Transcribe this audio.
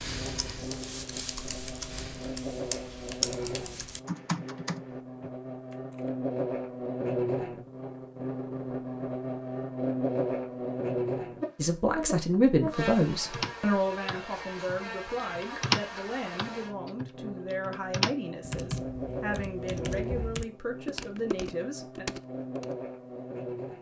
Is a black satin ribbon for bows. General Van Poffenburgh replied that the land belonged to their high mightinesses, having been regularly purchased of the natives